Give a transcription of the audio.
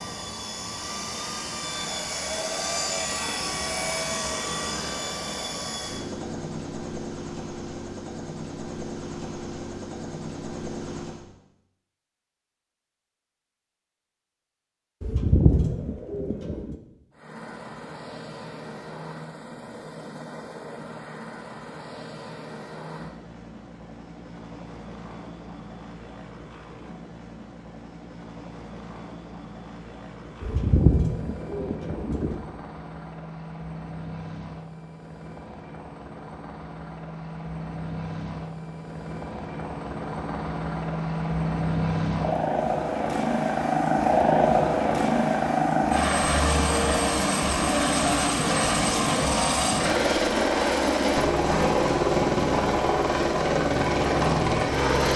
(no speech)